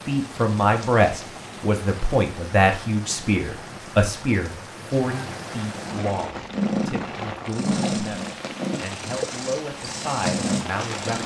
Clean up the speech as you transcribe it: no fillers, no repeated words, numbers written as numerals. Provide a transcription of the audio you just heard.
feet from my breast was the point of that huge spear, a spear 40 feet long, tipped with gleaming metal, and held low at the side of a mounted weapon.